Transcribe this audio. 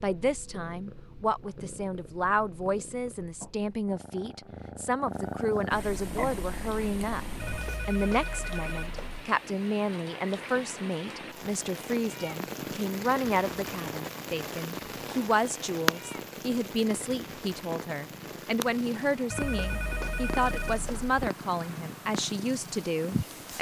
By this time, what with the sound of loud voices and the stamping of feet, some of the crew and others aboard were hurrying up. And the next moment, Captain Manley and the first mate, Mr. Freesden, came running out of the cabin. Bacon. He was Jules. He had been asleep, he told her, and when he heard her singing, he thought it was his mother calling him, as she used to do,